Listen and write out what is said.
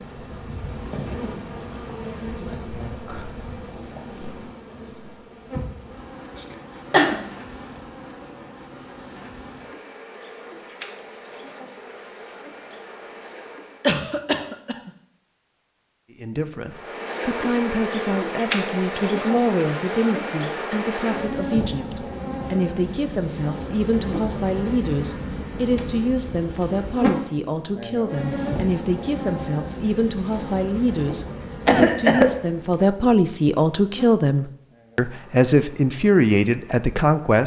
Indifferent. But time pacifies everything to the glory of the dynasty and the profit of Egypt. And if they give themselves even to hostile leaders, it is to use them for their policy or to kill them. And if they give themselves even to hostile leaders, it is to use them for their policy or to kill them. As if infuriated at the conquest